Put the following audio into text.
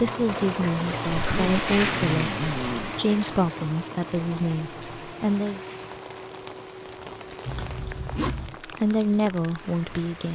This was give me, he said, by an old fellow. James Parkins, that was his name. And there never won't be again.